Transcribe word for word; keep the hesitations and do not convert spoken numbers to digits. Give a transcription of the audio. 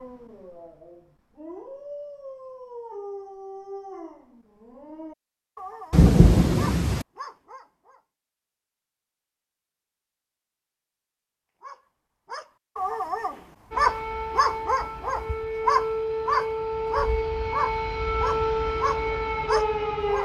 (no speech)